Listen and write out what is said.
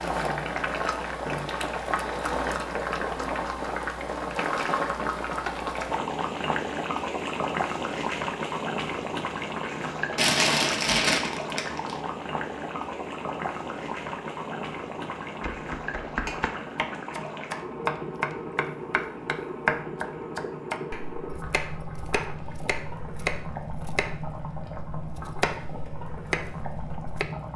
(no speech)